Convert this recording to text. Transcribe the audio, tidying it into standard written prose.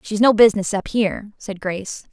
"She's no business up here," said Grace.